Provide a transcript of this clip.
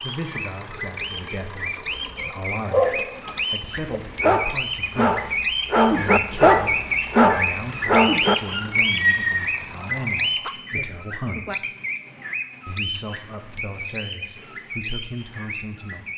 The Visigoths, after the death of Alaric, had settled in parts of Gaul. They were killed, and now threatened to join the Romans against the common enemy, the terrible Huns. He himself up to Belisarius, who took him to Constantinople.